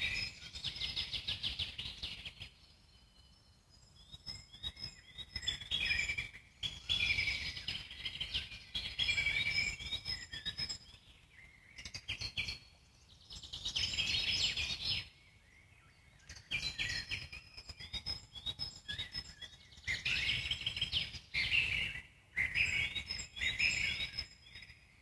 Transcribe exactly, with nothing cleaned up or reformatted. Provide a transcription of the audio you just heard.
(no speech)